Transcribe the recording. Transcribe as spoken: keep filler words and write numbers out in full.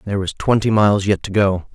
There was twenty miles yet to go.